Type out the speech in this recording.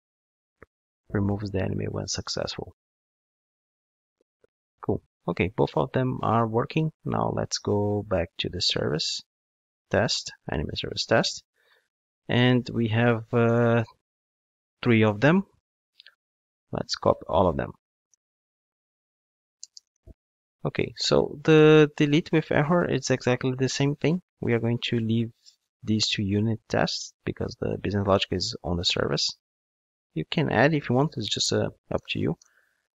removes the enemy when successful. Cool. Okay, both of them are working. Now let's go back to the service test, enemy service test, and we have 3 of them. Let's copy all of them. Okay, so the delete with error is exactly the same thing. We are going to leave these 2 unit tests because the business logic is on the service. You can add if you want, it's just up to you.